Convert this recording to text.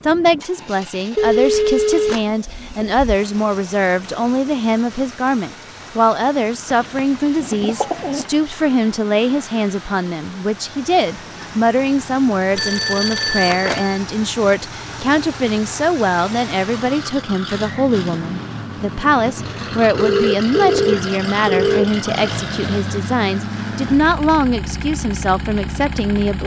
Some begged his blessing, others kissed his hand, and others, more reserved, only the hem of his garment, while others, suffering from disease, stooped for him to lay his hands upon them, which he did, muttering some words in form of prayer, and, in short, counterfeiting so well that everybody took him for the holy woman. The palace, where it would be a much easier matter for him to execute his designs, did not long excuse himself from accepting the